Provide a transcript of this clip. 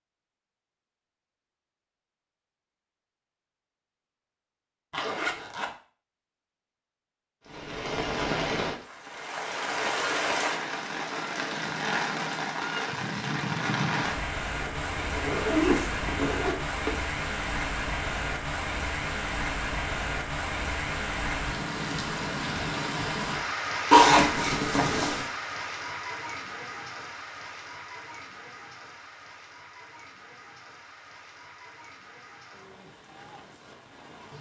(no speech)